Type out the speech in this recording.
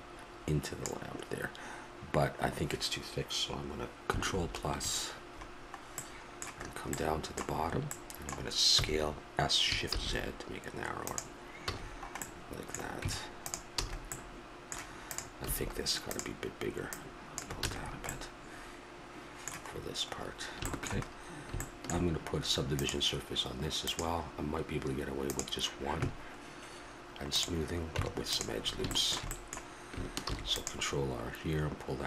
into the lamp there, but I think it's too thick, so I'm going to Control plus and come down to the bottom, and I'm going to scale S Shift Z to make it narrower, like that. I think this got to be a bit bigger. Pull down a bit for this part. Okay, I'm going to put subdivision surface on this as well. I might be able to get away with just one, and smoothing, but with some edge loops. So Control R here and pull that